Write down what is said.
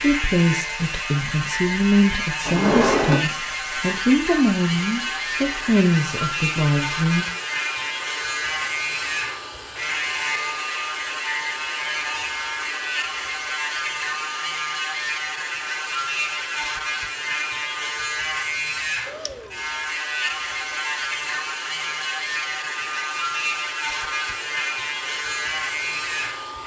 He placed it in concealment at some distance, and in the morning the friends of the baldric